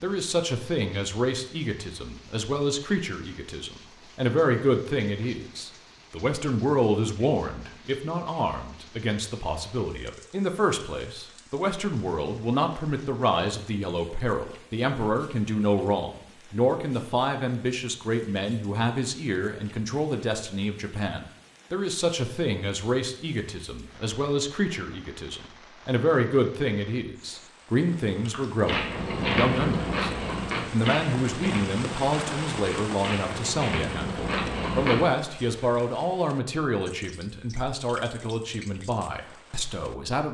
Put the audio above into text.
There is such a thing as race egotism, as well as creature egotism, and a very good thing it is. The Western world is warned, if not armed, against the possibility of it. In the first place, the Western world will not permit the rise of the Yellow Peril. The Emperor can do no wrong, nor can the 5 ambitious great men who have his ear and control the destiny of Japan. There is such a thing as race egotism, as well as creature egotism, and a very good thing it is. Green things were growing, young onions, and the man who was weeding them paused in his labor long enough to sell me a handful. From the West, he has borrowed all our material achievement and passed our ethical achievement by. Pesto is out of